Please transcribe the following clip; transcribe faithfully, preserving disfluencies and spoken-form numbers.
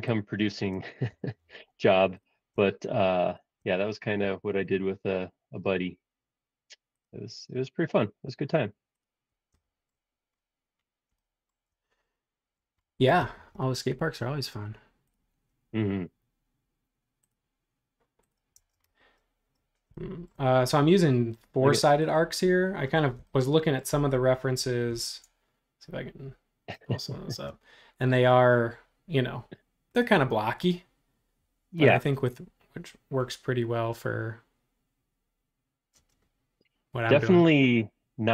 income producing job, but uh, yeah, that was kind of what I did with a, a buddy. It was it was pretty fun. It was a good time. Yeah, all the skate parks are always fun. Mm-hmm. Uh, so I'm using four-sided arcs here. I kind of was looking at some of the references. See if I can pull some of those up. And they are, you know, they're kind of blocky. Yeah, I think with which works pretty well for what I'm doing. Definitely